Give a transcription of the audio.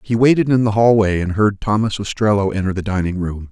He waited in the hallway and heard Thomas Ostrello enter the dining room.